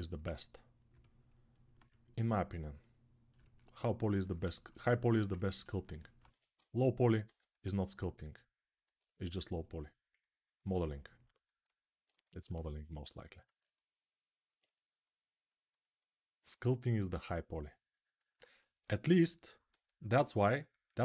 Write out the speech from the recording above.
is the best. In my opinion. High poly is the best sculpting. Low poly is not sculpting. It's just low poly. Modeling. It's modeling most likely. Sculpting is the high poly. At least that's why